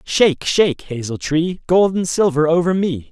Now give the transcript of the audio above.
Shake, shake, hazel tree, gold and silver over me.